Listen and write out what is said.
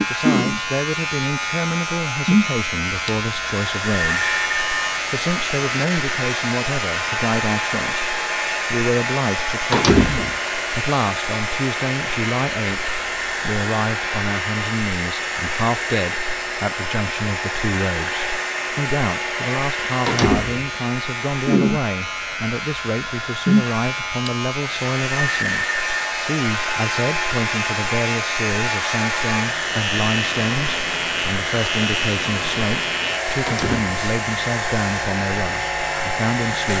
Besides, there would have been interminable hesitation before this choice of roads, for since there was no indication whatever to guide our choice, we were obliged to take it. At last, on Tuesday, July 8th, we arrived on our hands and knees, and half dead, at the junction of the two roads. No doubt, for the last half hour the inclines have gone the other way, and at this rate we shall soon arrive upon the level soil of Iceland. "See," I said, pointing to the various series of sandstones and limestones, and the first indication of slate. Two companions laid themselves down upon their rugs, and found in sleep